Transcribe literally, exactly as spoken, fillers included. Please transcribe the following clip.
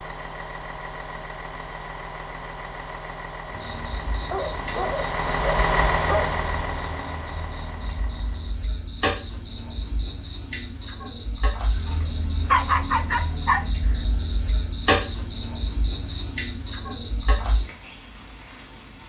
(no speech)